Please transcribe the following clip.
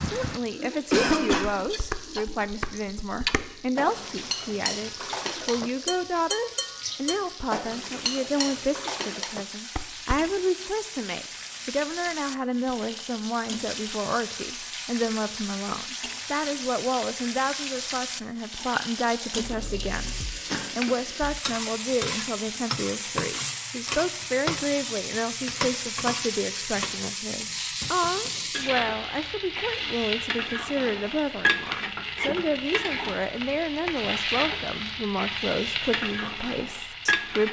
Certainly, if it suits you, Rose, replied Mr. Dinsmore. And Elsie, he added, will you go, daughter? And now, papa, that we are done with business for the present, I have a request to make. The governor now had a mill with some wine set before Archie, and then left him alone. That is what Wallace and thousands of Scotchmen have fought and died to protest against, and what Scotchmen will do until their country is free. He spoke very gravely, and Elsie's face reflected the expression of his. Ah, well, I shall be quite willing to be considered a brother-in-law. Some good reason for it, and they are none the less welcome, remarked Rose, quickening her pace.